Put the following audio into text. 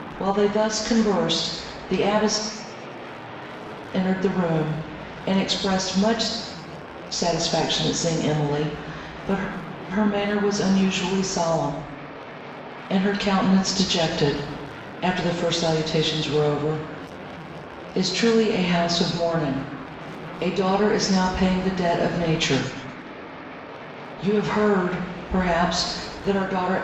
While they thus conversed, the abbess entered the room and expressed much satisfaction at seeing Emily, but her manner was unusually solemn, and her countenance dejected after the first salutations were over. "Is truly a house of mourning. A daughter is now paying the debt of nature. You have heard, perhaps, that our daughter